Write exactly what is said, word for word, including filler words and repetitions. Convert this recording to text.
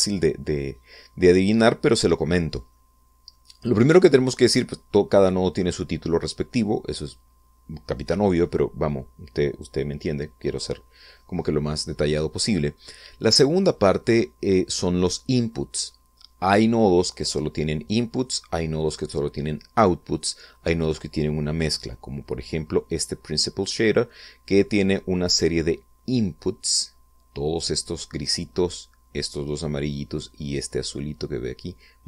de, de, de adivinar, pero se lo comento. Lo primero que tenemos que decir, pues todo, cada nodo tiene su título respectivo, eso es capitán obvio, pero vamos, usted, usted me entiende, quiero ser como que lo más detallado posible. La segunda parte eh, son los inputs. Hay nodos que solo tienen inputs, hay nodos que solo tienen outputs, hay nodos que tienen una mezcla, como por ejemplo este Principal Shader, que tiene una serie de inputs, todos estos grisitos, estos dos amarillitos y este azulito que ve aquí,